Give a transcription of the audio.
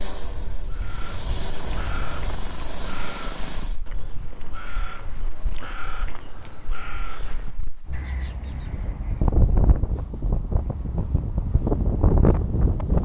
(no speech)